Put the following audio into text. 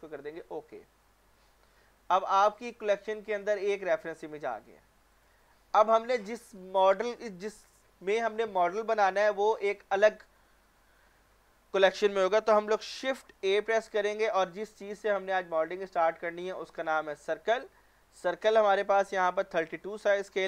तो कर देंगे ओके। अब आपकी कलेक्शन के अंदर एक रेफरेंस इमेज आ गया। अब हमने जिसमें हमने मॉडल बनाना है वो एक अलग कलेक्शन में होगा, तो हम लोग शिफ्ट ए प्रेस करेंगे और जिस चीज़ से हमने आज मॉडलिंग स्टार्ट करनी है उसका नाम है सर्कल। सर्कल हमारे पास यहाँ पर 32 साइज स्केल